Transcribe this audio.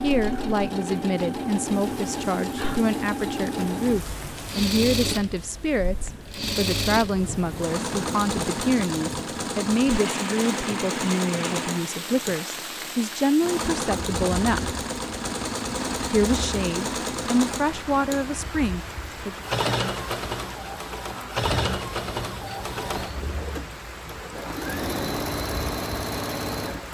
Here, light was admitted and smoke discharged through an aperture in the roof, and here the scent of spirits, for the traveling smugglers who haunted the Pyrenees had made this rude people familiar with the use of liquors, was generally perceptible enough. Here was shade, and the fresh water of a spring.